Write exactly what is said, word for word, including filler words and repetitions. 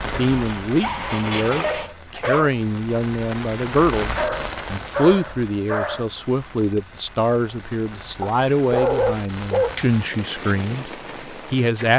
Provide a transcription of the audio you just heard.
demon leaped from the earth, carrying the young man by the girdle, and flew through the air so swiftly that the stars appeared to slide away behind them. Shouldn't you scream? He has